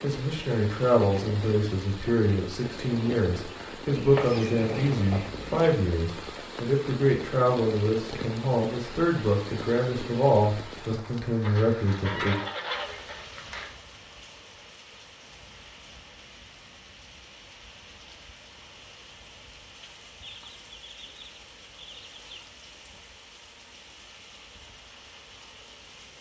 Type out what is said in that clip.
His missionary travels embraces a period of 16 years, his book on the Zambezi, 5 years, and if the great traveler lives to come home, his third book, the grandest of all, must contain the records of 8.